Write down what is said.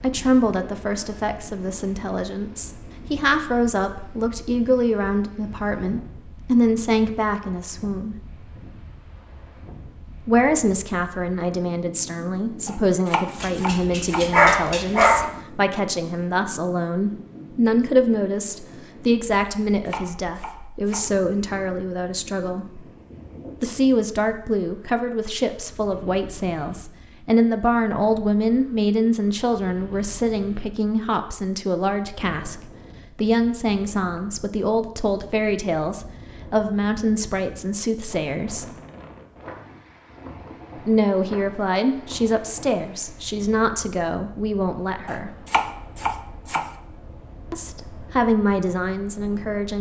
I trembled at the first effects of this intelligence. He half rose up, looked eagerly around the apartment, and then sank back in a swoon. "Where is Miss Catherine?" I demanded sternly, supposing I could frighten him into giving intelligence by catching him thus alone. None could have noticed the exact minute of his death. It was so entirely without a struggle. The sea was dark blue, covered with ships full of white sails, and in the barn old women, maidens, and children were sitting picking hops into a large cask. The young sang songs, but the old told fairy tales of mountain sprites and soothsayers. "No," he replied, "she's upstairs. She's not to go. We won't let her." Having my designs and encouraging